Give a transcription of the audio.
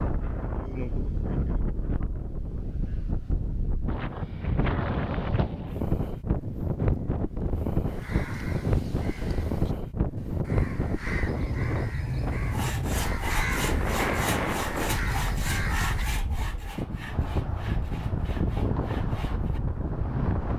(no speech)